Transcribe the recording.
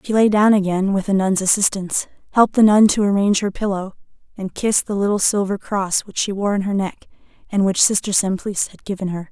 He lay down again with the nun's assistance, helped the nun to arrange her pillow, and kissed the little silver cross which she wore in her neck, and which Sister Simplice had given her.